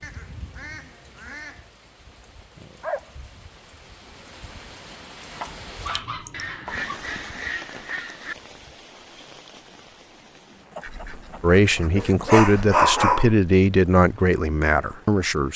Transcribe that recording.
He concluded that the stupidity did not greatly matter. Skirmishers